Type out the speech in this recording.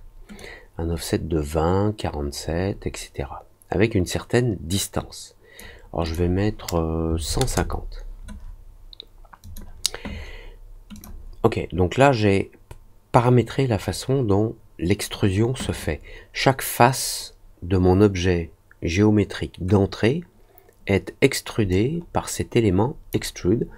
un offset de 20, 47, etc. avec une certaine distance. Alors je vais mettre 150. Ok, donc là j'ai paramétré la façon dont l'extrusion se fait. Chaque face de mon objet géométrique d'entrée est extrudée par cet élément extrude